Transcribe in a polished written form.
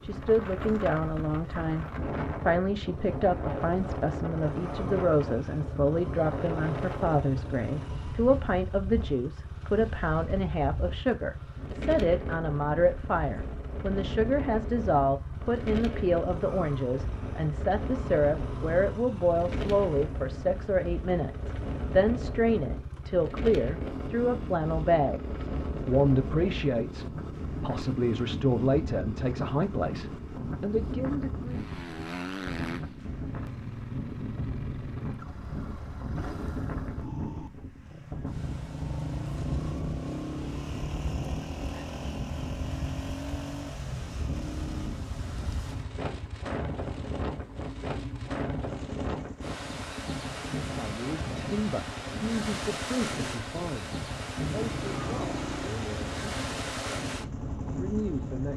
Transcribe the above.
She stood looking down a long time. Finally she picked up a fine specimen of each of the roses and slowly dropped them on her father's grave. To a pint of the juice, put 1.5 pounds of sugar. Set it on a moderate fire. When the sugar has dissolved, put in the peel of the oranges and set the syrup where it will boil slowly for 6 or 8 minutes. Then strain it till clear through a flannel bag. One depreciates, possibly is restored later and takes a high place, and again timber uses the fruit that he finds. Renew for next